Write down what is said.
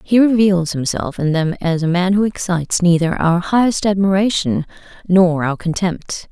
He reveals himself in them as a man who excites neither our highest admiration nor our contempt.